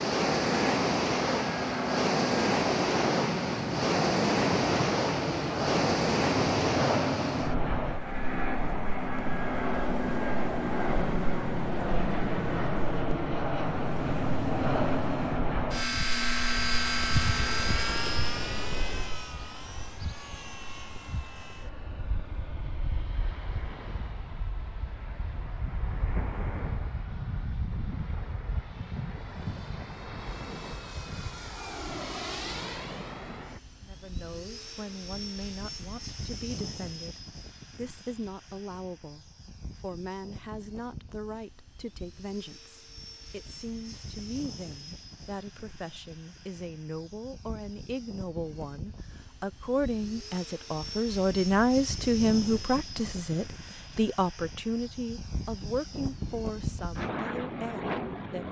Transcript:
Never knows when one may not want to be defended. This is not allowable, for man has not the right to take vengeance. It seems to me, then, that a profession is a noble or an ignoble one, according as it offers or denies to him who practices it the opportunity of working for some other end than